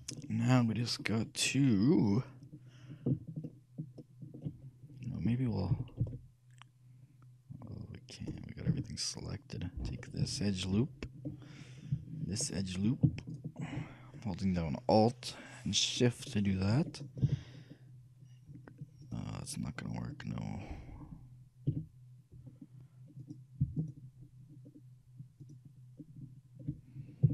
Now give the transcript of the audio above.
Now we just got to... maybe we'll... Oh, we can't. We got everything selected. Take this edge loop. This edge loop. Holding down Alt and Shift to do that. It's not gonna work, no.